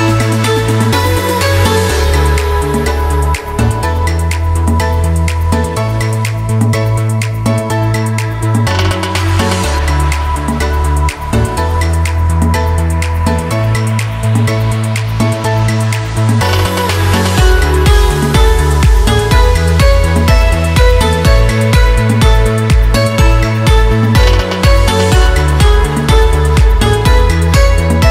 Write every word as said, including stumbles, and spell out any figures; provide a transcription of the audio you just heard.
(no speech)